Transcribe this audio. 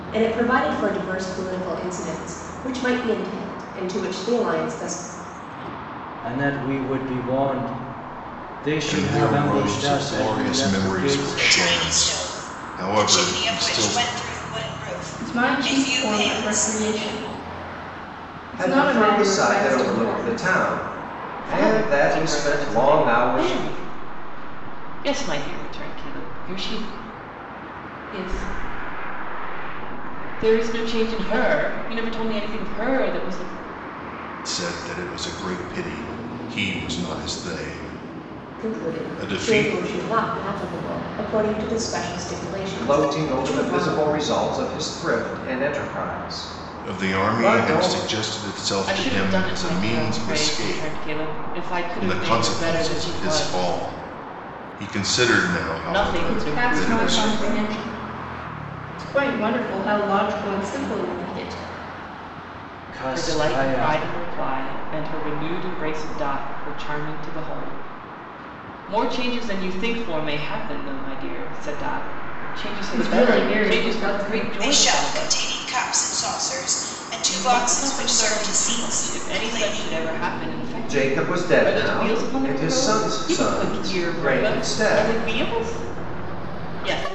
and it provided for diverse political incidents which might be entailed, and to which the Alliance thus... And that we would be warned. They should have ambushed us glorious memories were changed. However, still... It's my chief form of recreation. Had the firm beside that overlooked the town, and that we spent long hours... Yes, my dear, returned Caleb. Here she is. There is no change in her. You never told me anything of her that was... Said that it was a great pity he was not as they. Concluded. A defeat was not applicable according to the special stipulations. Gloating over the visible results of his thrift and enterprise. Of the army had suggested itself to him as a means of escape from the consequences of his fall. He considered now, however, that it was... It's quite wonderful how logical and simple you make it. Her delightful pride in reply, and her renewed embrace of Dot were charming to behold. More changes than you think for may happen, though, my dear, said Dot. Changes for the better, changes for great joy. A shelf containing cups and saucers, and 2 boxes which served as seats. If any such should ever happen, in fact... Jacob was dead now, and his son's son reigned instead. Are the wheels? Yes.